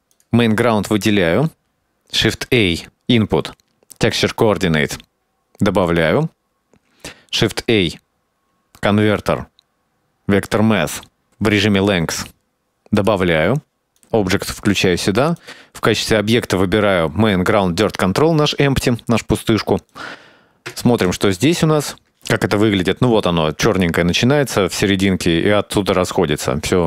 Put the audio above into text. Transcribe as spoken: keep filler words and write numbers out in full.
Main-ground выделяю. Shift-A, Input, Texture Coordinate добавляю. Shift-A, Converter, Vector Math в режиме Length добавляю. Object включаю сюда. В качестве объекта выбираю Main-ground Dirt Control, наш empty, наш пустышку. Смотрим, что здесь у нас, как это выглядит. Ну вот оно, черненькое начинается в серединке и оттуда расходится. Все